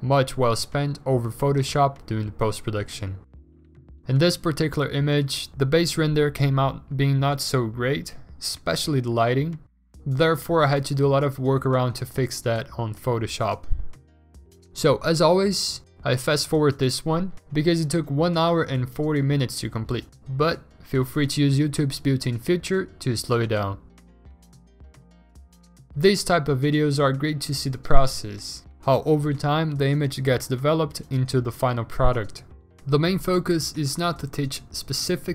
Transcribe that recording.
much well spent over Photoshop during the post-production. In this particular image, the base render came out being not so great, especially the lighting. Therefore I had to do a lot of workaround to fix that on Photoshop. So as always, I fast forward this one because it took 1 hour and 40 minutes to complete, but feel free to use YouTube's built-in feature to slow it down. These type of videos are great to see the process, how over time the image gets developed into the final product. The main focus is not to teach specific